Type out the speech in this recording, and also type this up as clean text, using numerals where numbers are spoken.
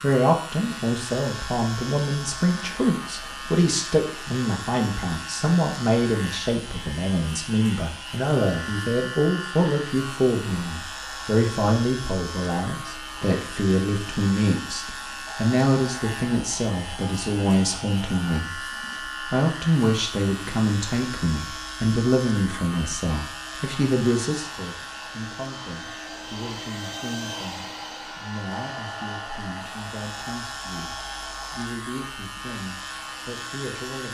Very often, also upon the woman's French hoods, would he stick in the hindparts, somewhat made in the shape of a man's member. Another he had all full of euphorbia, very finely pulverized, that fear left me next, and now it is the thing itself that is always haunting me. I often wish they would come and take me, and deliver me from myself. If he had resisted and conquered, he would have been cleansed. Now, as you have finished and God comes to you, you will be free, but be at all